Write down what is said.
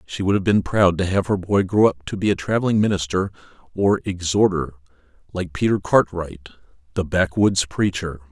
She would have been proud to have her boy grow up to be a traveling minister or exhorter, like Peter Cartwright, the backwoods preacher.